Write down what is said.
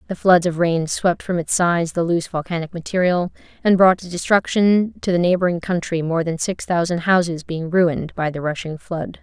The floods of rain swept from its sides the loose volcanic material and brought destruction to the neighboring country, more than 6,000 houses being ruined by the rushing flood.